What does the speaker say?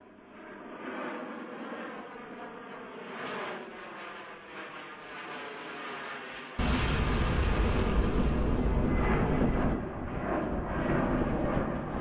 (no speech)